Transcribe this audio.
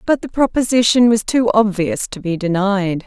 but the proposition was too obvious to be denied.